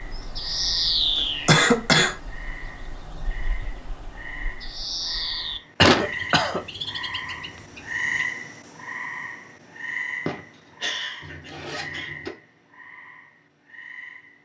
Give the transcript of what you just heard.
(no speech)